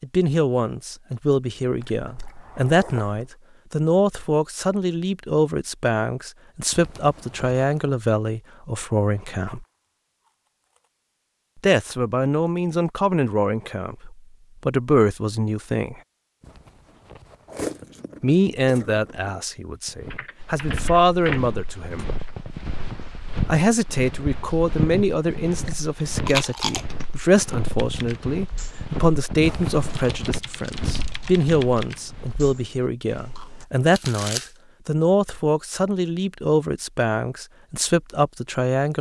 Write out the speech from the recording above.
It'd been here once, and will be here again. And that night, the North Fork suddenly leaped over its banks and swept up the triangular valley of Roaring Camp. Deaths were by no means uncommon in Roaring Camp, but a birth was a new thing. Me and that ass, he would say, has been father and mother to him. I hesitate to record the many other instances of his sagacity, which rest, unfortunately, upon the statements of prejudiced friends. Been here once, and will be here again. And that night, the North Fork suddenly leaped over its banks and swept up the triangular